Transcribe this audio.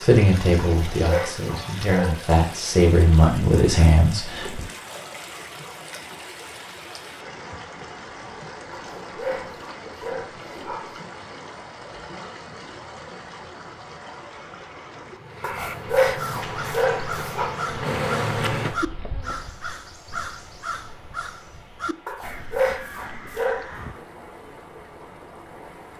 Sitting at a table with the officers, he tears a fat, savory mutton with his hands.